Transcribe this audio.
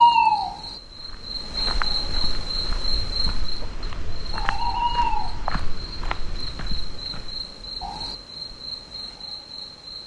(no speech)